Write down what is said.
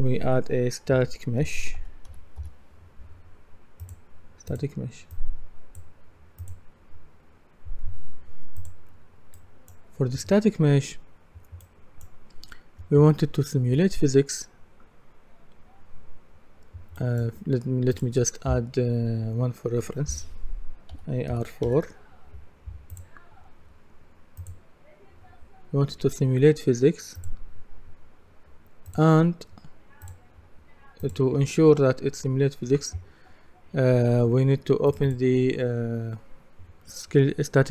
We add a static mesh. For the static mesh, we wanted to simulate physics. Let me just add one for reference, AR4. We wanted to simulate physics, and to ensure that it simulates physics, we need to open the static